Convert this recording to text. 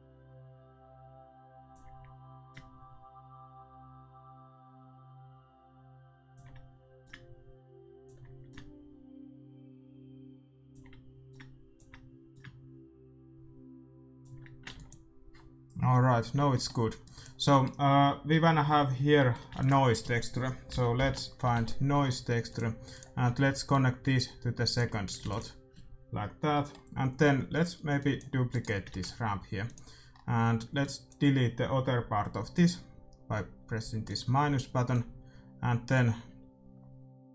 Alright, now it's good. So we wanna have here a noise texture. So let's find noise texture and let's connect this to the second slot like that. And then let's maybe duplicate this ramp here. And let's delete the other part of this by pressing this minus button. And then